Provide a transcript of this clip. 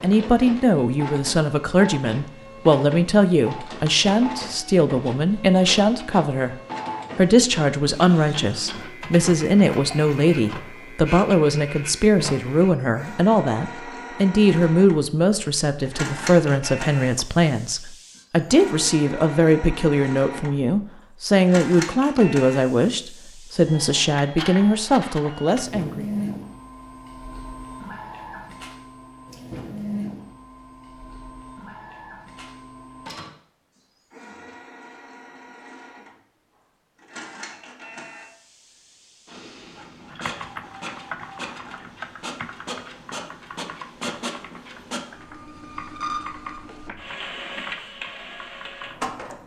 Anybody know you were the son of a clergyman? Well, let me tell you, I shan't steal the woman, and I shan't covet her. Her discharge was unrighteous. Mrs. Innitt was no lady. The butler was in a conspiracy to ruin her, and all that. Indeed, her mood was most receptive to the furtherance of Henriette's plans. I did receive a very peculiar note from you, saying that you would gladly do as I wished, said Mrs. Shadd, beginning herself to look less angry.